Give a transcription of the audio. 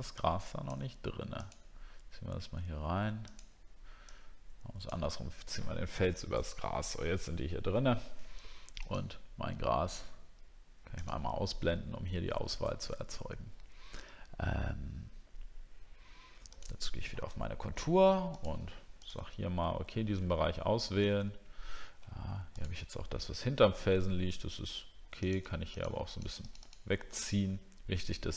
Das Gras da noch nicht drin. Ziehen wir das mal hier rein. Andersrum ziehen wir den Fels über das Gras. So, jetzt sind die hier drin. Und mein Gras kann ich mal einmal ausblenden, um hier die Auswahl zu erzeugen. Jetzt gehe ich wieder auf meine Kontur und sage hier mal, okay, diesen Bereich auswählen. Hier habe ich jetzt auch das, was hinterm Felsen liegt. Das ist okay, kann ich hier aber auch so ein bisschen wegziehen. Wichtig